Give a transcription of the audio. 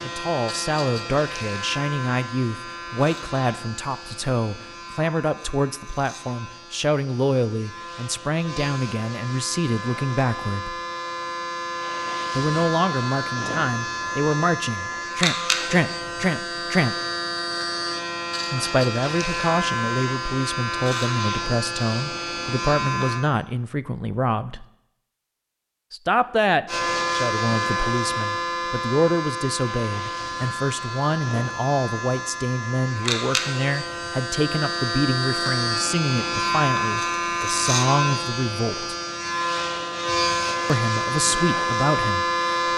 A tall, sallow, dark-haired, shining-eyed youth, white-clad from top to toe, clambered up towards the platform, shouting loyally, and sprang down again and receded, looking backward. They were no longer marking time, they were marching. Tramp, tramp, tramp, tramp. In spite of every precaution the labor policeman told them in a depressed tone, the department was not infrequently robbed. "Stop that!" shouted one of the policemen, but the order was disobeyed, and first one and then all the white-stained men who were working there had taken up the beating refrain, singing it defiantly, the song of the revolt. For him of a sweep about him,